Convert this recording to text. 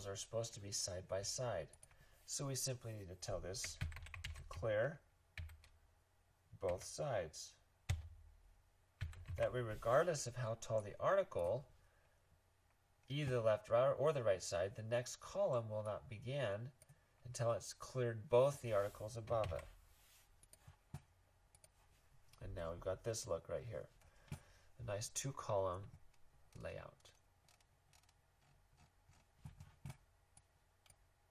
are supposed to be side by side. So we simply need to tell this declare both sides. That way, regardless of how tall the article, either the left or the right side, the next column will not begin until it's cleared both the articles above it. And now we've got this look right here. A nice 2-column layout.